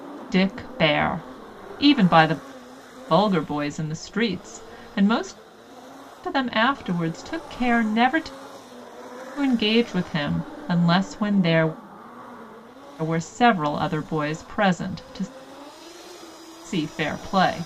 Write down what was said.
Dick Bear, even by the vulgar boys in the streets, and most of them afterwards took care never to engage with him unless when there were several other boys present to see fair play.